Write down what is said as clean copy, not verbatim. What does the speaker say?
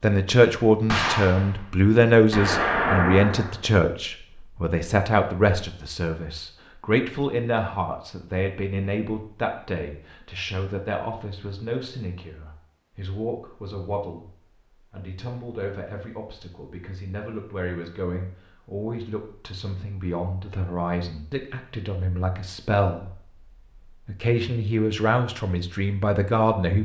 Then the churchwardens turned, blew their noses, and re-entered the church, where they sat out the rest of the service, grateful in their hearts that they had been enabled that day to show that their office was no sinecure. His walk was a waddle, and he tumbled over every obstacle because he never looked where he was going, always looked to something beyond the horizon. It acted on him like a spell. Occasionally he was roused from his dream by the gardener, who